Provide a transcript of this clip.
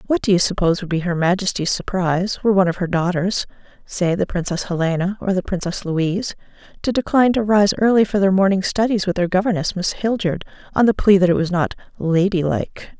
What do you suppose would be Her Majesty's surprise were one of her daughters, say the Princess Helena or the Princess Louise, to decline to rise early for their morning studies with their governess, Miss Hildyard, on the plea that it was not ladylike?